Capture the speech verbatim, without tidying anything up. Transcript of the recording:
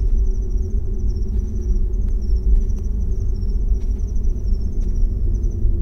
(no speech)